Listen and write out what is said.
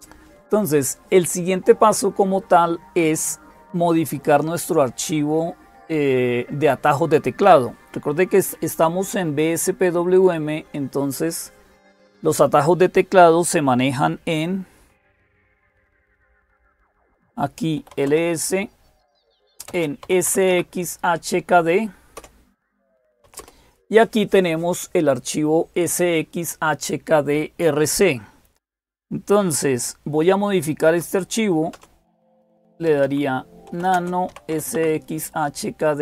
Entonces, el siguiente paso como tal es modificar nuestro archivo de atajos de teclado. Recuerde que estamos en BSPWM, entonces los atajos de teclado se manejan en aquí ls, en sxhkd, y aquí tenemos el archivo sxhkdrc. Entonces voy a modificar este archivo, le daría nano sxhkd